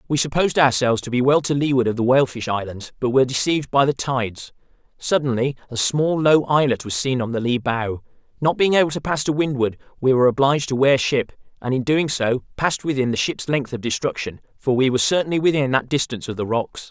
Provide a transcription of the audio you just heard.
We supposed ourselves to be well to leeward of the Whalefish Islands, but were deceived by the tides. Suddenly, a small low islet was seen on the lee bow. Not being able to pass to windward, we were obliged to wear ship, and in doing so, passed within the ship's length of destruction, for we were certainly within that distance of the rocks.